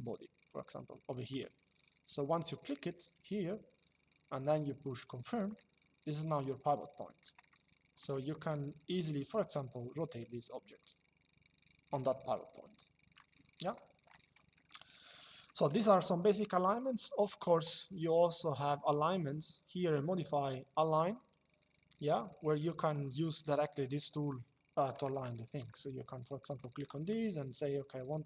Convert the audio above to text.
body, for example, over here. So once you click it here, and then you push confirm, this is now your pivot point. So you can easily, for example, rotate this object on that pivot point. Yeah. So these are some basic alignments. Of course, you also have alignments here in Modify Align, yeah, where you can use directly this tool to align the thing. So you can, for example, click on these and say, okay, I want